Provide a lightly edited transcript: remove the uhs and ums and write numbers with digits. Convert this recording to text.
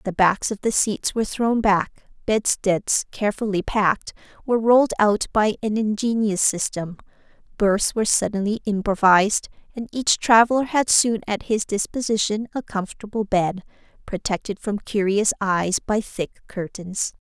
The backs of the seats were thrown back. Bedsteads, carefully packed, were rolled out by an ingenious system. Berths were suddenly improvised, and each traveler had soon at his disposition a comfortable bed, protected from curious eyes by thick curtains.